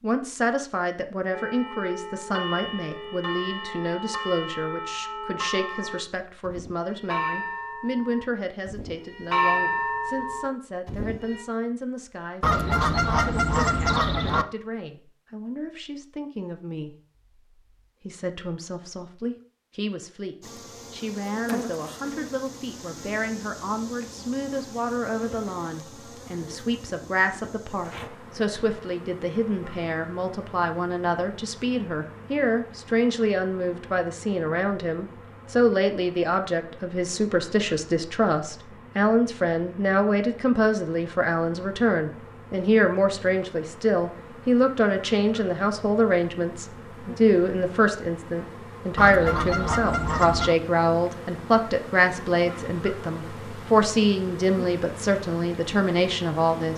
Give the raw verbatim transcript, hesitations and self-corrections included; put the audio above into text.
Once satisfied that whatever inquiries the son might make would lead to no disclosure which could shake his respect for his mother's memory, Midwinter had hesitated no longer. Since sunset, there had been signs in the sky from which the pocket of forecast predicted rain. "I wonder if she's thinking of me," he said to himself softly. She was fleet. She ran as though a hundred little feet were bearing her onward, smooth as water over the lawn and the sweeps of grass of the park. So swiftly did the hidden pair multiply one another to speed her. Here, strangely unmoved by the scene around him, so lately the object of his superstitious distrust, Alan's friend now waited composedly for Alan's return. And here, more strangely still, he looked on a change in the household arrangements, due, in the first instant, entirely to himself. Crossjay growled, and plucked at grass blades and bit them, foreseeing dimly but certainly the termination of all this.